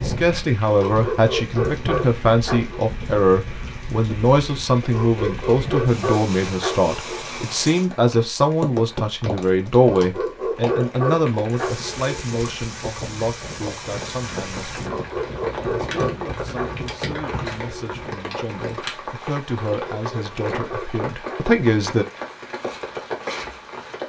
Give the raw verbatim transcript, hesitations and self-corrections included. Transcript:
Scarcely, however, had she convicted her fancy of error, when the noise of something moving close to her door made her start. It seemed as if someone was touching the very doorway, and in another moment a slight motion of the lock proved that some hand must be up. Some conciliatory message from the general occurred to her as his daughter appeared. The thing is that